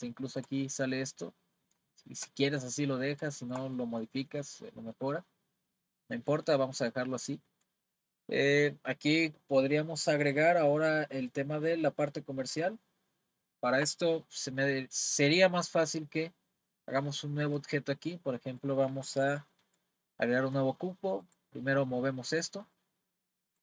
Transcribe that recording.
incluso aquí sale esto. Si quieres así lo dejas, si no lo modificas, lo mejora. No importa, vamos a dejarlo así. Aquí podríamos agregar ahora el tema de la parte comercial. Para esto sería más fácil que hagamos un nuevo objeto aquí. Por ejemplo, vamos a agregar un nuevo cupo. Primero movemos esto.